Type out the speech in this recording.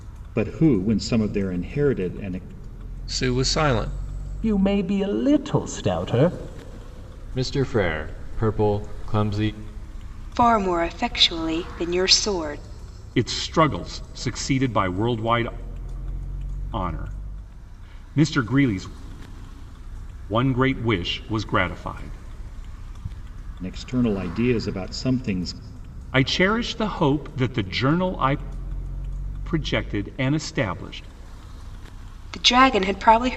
But who, when some of their inherited and... Sue was silent. You may be a little stouter. Mr. Frere, purple, clumsy. Far more effectually than your sword. Its struggles succeeded by worldwide honor. Mr. Greeley's one great wish was gratified. External ideas about some things. I cherish the hope that the journal I projected and established. The dragon had probably